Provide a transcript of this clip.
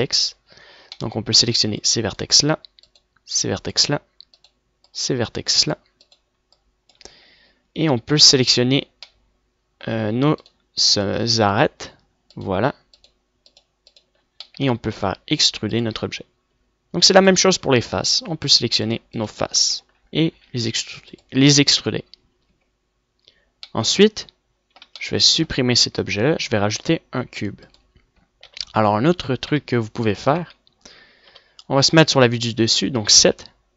vertex. Donc on peut sélectionner ces vertex-là, ces vertex-là, ces vertex-là. Et on peut sélectionner nos arêtes. Voilà. Et on peut faire extruder notre objet. Donc c'est la même chose pour les faces. On peut sélectionner nos faces et les extruder. Ensuite, je vais supprimer cet objet-là. Je vais rajouter un cube. Alors un autre truc que vous pouvez faire, on va se mettre sur la vue du dessus, donc 7.